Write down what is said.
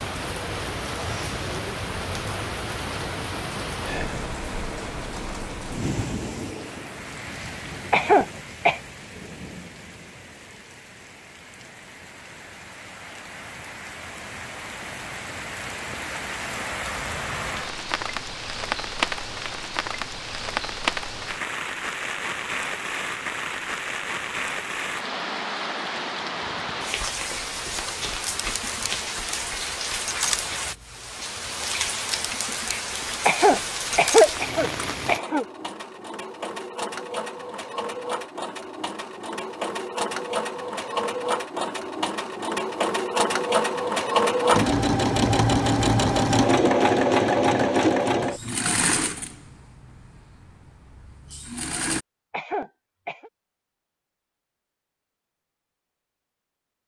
(no speech)